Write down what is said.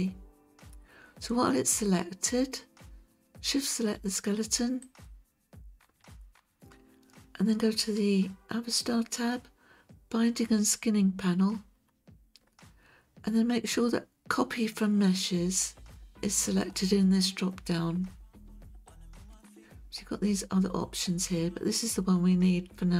So while it's selected, shift select the skeleton and then go to the Avastar tab, Binding and Skinning panel, and then make sure that Copy from Meshes is selected in this drop down. So you've got these other options here, but this is the one we need for now.